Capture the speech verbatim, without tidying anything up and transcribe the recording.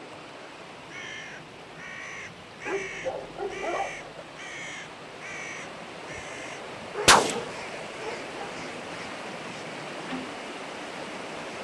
(no speech)